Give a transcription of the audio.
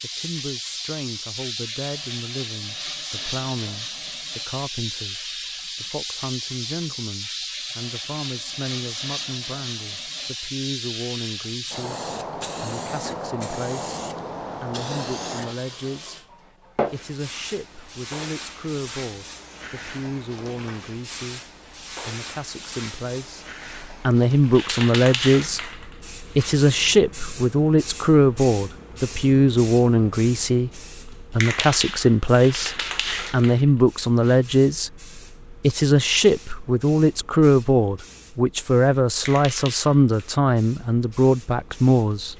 The timbers strain to hold the dead and the living, the ploughmen, the carpenters, the fox-hunting gentlemen, and the farmers smelling of mutton brandy. The pews are worn and greasy, and the cassocks in place, and the hymn books on the ledges. It is a ship with all its crew aboard. The pews are worn and greasy, and the cassocks in place, and the hymn books on the ledges. It is a ship with all its crew aboard. The pews are worn and greasy, and the cassocks in place, and the hymn books on the ledges. It is a ship with all its crew aboard, which forever slice asunder time and the broad-backed moors.